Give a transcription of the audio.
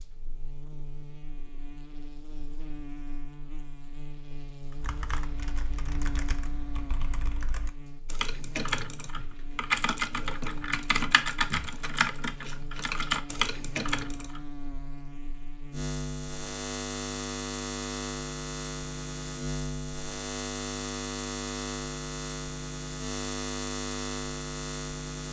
(no speech)